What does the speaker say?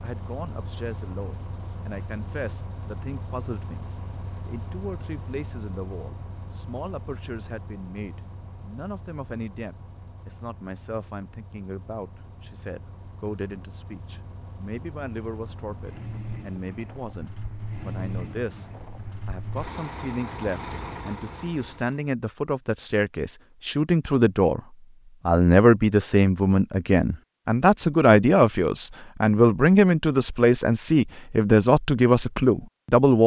I had gone upstairs alone, and I confess the thing puzzled me. In 2 or 3 places in the wall, small apertures had been made, none of them of any depth. "It's not myself I'm thinking about," she said, goaded into speech. Maybe my liver was torpid, and maybe it wasn't, but I know this. I have got some feelings left, and to see you standing at the foot of that staircase, shooting through the door, I'll never be the same woman again. "And that's a good idea of yours, and we'll bring him into this place and see if there's aught to give us a clue." Double